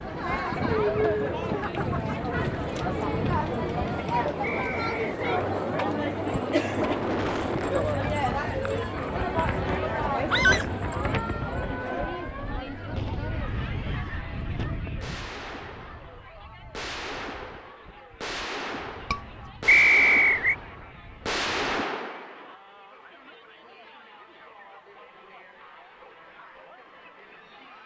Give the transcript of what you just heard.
(no speech)